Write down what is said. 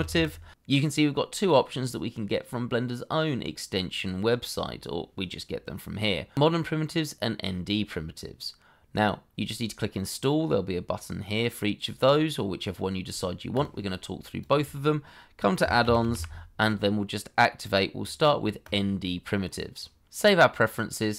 you can see we've got two options that we can get from Blender's own extension website, or we just get them from here: Modern Primitives and ND Primitives. Now, you just need to click install. There'll be a button here for each of those, or whichever one you decide you want. We're going to talk through both of them, come to add-ons, and then we'll just activate. We'll start with ND Primitives. Save our preferences,